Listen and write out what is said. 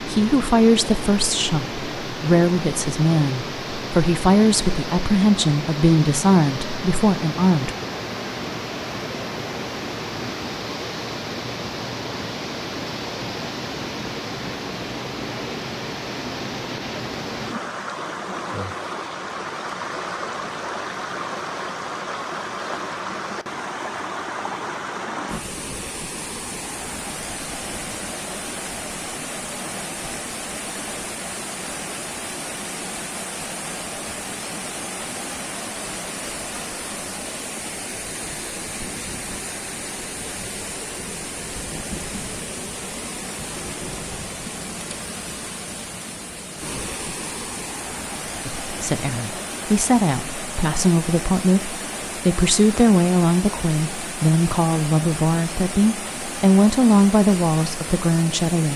He who fires the first shot rarely hits his man, for he fires with the apprehension of being disarmed before an armed. Said Aaron. They set out, passing over the Pont-Neuf. They pursued their way along the quay, then called L'Abreuvoir Tapis, and went along by the walls of the Grand Châtelet.